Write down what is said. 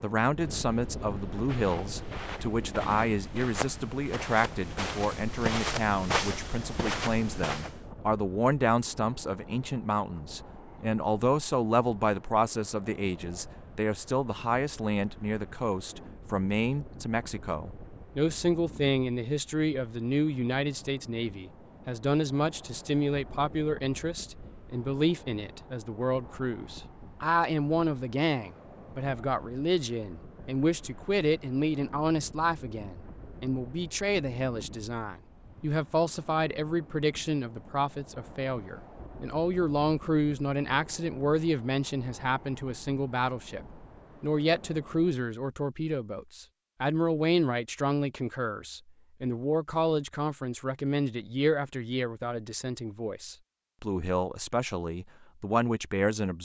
the rounded summits of the Blue Hills, to which the eye is irresistibly attracted before entering the town which principally claims them, are the worn-down stumps of ancient mountains, and although so leveled by the process of the ages, they are still the highest land near the coast from Maine to Mexico. No single thing in the history of the new United States Navy has done as much to stimulate popular interest and belief in it as the World Cruise. I am one of the gang, but have got religion and wish to quit it and lead an honest life again, and will betray the hellish design. You have falsified every prediction of the prophets of failure. In all your long cruise, not an accident worthy of mention has happened to a single battleship, nor yet to the cruisers or torpedo boats. Admiral Wainwright strongly concurs, and the War College Conference recommended it year after year without a dissenting voice. Blue Hill, especially, the one which bears an